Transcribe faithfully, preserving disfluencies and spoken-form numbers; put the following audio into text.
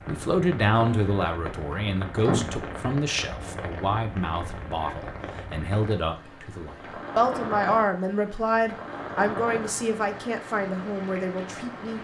We floated down to the laboratory, and the ghost took from the shelf a wide-mouthed bottle and held it up to the light. Felt in my arm and replied, "I'm going to see if I can't find a home where they will treat me